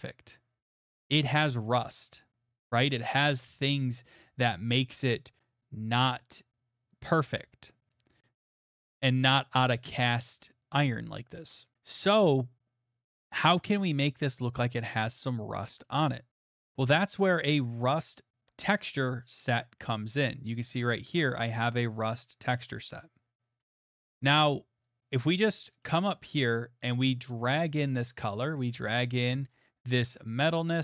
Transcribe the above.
perfect. It has rust, right? It has things that makes it not perfect and not out of cast iron like this. So how can we make this look like it has some rust on it? Well, that's where a rust texture set comes in. You can see right here, I have a rust texture set. Now, if we just come up here and we drag in this color, we drag in this metalness,